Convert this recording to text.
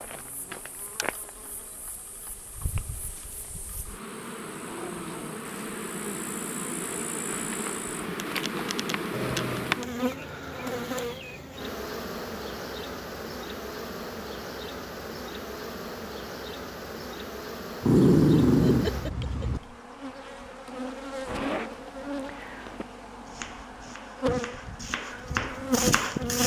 (no speech)